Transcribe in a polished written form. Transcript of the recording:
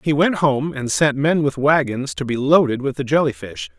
He went home and sent men with wagons to be loaded with the jellyfish,